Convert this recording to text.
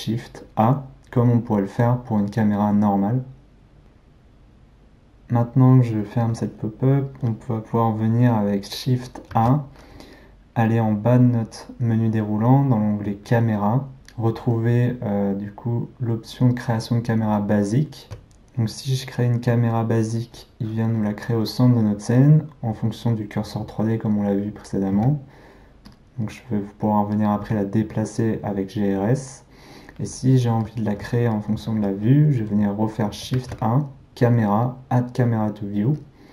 Shift A, comme on pourrait le faire pour une caméra normale. Maintenant que je ferme cette pop-up, on va pouvoir venir avec Shift A, aller en bas de notre menu déroulant dans l'onglet caméra, retrouver du coup l'option de création de caméra basique. Donc si je crée une caméra basique, il vient nous la créer au centre de notre scène en fonction du curseur 3D comme on l'a vu précédemment. Donc je vais pouvoir venir après la déplacer avec GRS. Et si j'ai envie de la créer en fonction de la vue, je vais venir refaire Shift 1, caméra, Add Camera to View.